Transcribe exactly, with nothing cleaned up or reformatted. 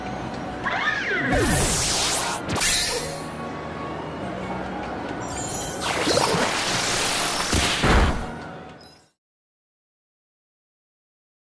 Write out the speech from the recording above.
(no speech)